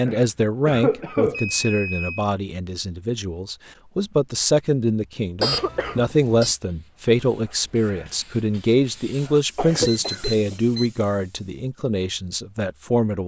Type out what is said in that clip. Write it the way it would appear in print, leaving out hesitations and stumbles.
and as their rank, both considered in a body and as individuals, was but the second in the kingdom, nothing less than fatal experience could engage the English princes to pay a due regard to the inclinations of that formidable